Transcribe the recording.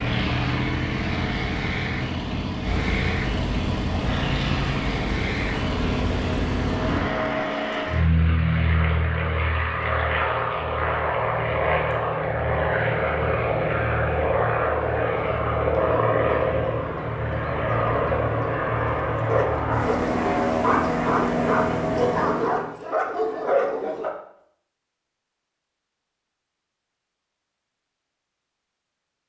(no speech)